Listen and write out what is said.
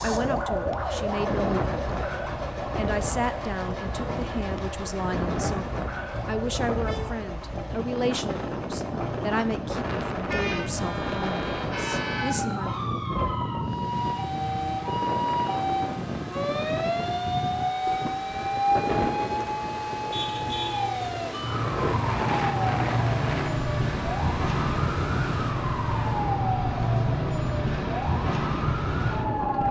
I went up to her. She made no movement, and I sat down and took the hand which was lying on the sofa. "I wish I were a friend, a relation of yours, that I might keep you from throwing yourself upon me thus. Listen, my dear."